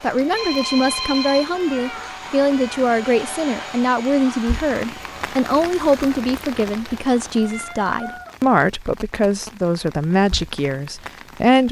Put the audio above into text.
But remember that you must come very humbly, feeling that you are a great sinner and not worthy to be heard, and only hoping to be forgiven because Jesus died. Smart, but because those are the magic years, and